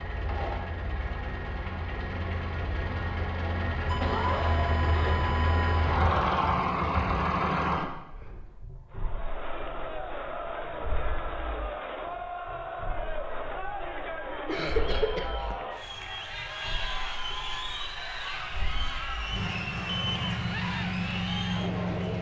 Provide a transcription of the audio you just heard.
(no speech)